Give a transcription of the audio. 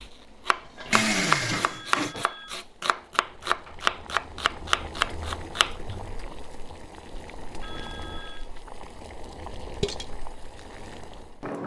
(no speech)